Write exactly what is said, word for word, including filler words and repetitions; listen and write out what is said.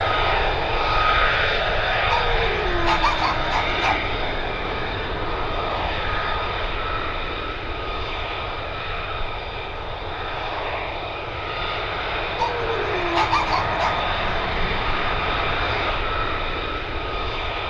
(no speech)